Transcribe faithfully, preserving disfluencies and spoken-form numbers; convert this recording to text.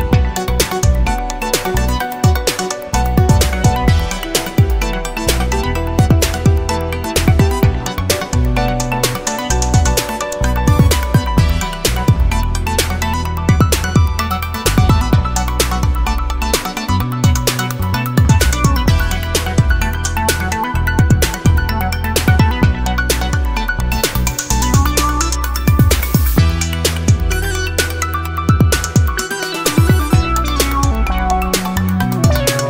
(no speech)